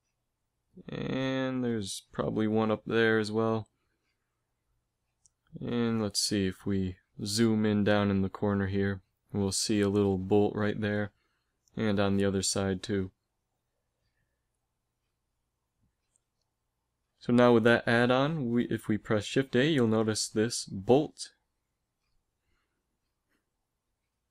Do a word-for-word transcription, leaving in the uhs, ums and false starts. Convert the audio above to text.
And there's probably one up there as well. And let's see if we zoom in down in the corner here. We'll see a little bolt right there. And on the other side too. So now with that add-on, we, if we press Shift A, you'll notice this bolt.